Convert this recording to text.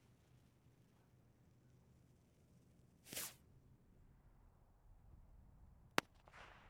(no speech)